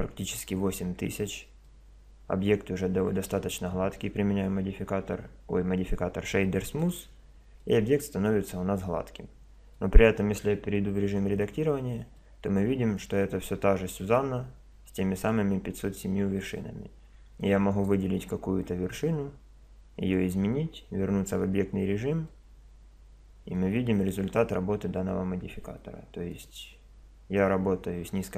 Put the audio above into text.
практически 8000. Объект уже достаточно гладкий, применяем модификатор Shader Smooth, и объект становится у нас гладким. Но при этом, если я перейду в режим редактирования, то мы видим, что это все та же Сюзанна с теми самыми 507 вершинами. И я могу выделить какую-то вершину, ее изменить, вернуться в объектный режим, и мы видим результат работы данного модификатора. То есть я работаю с низкой